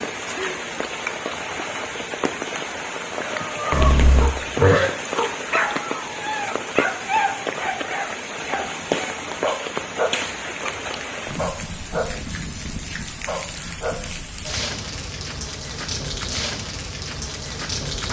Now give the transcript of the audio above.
(no speech)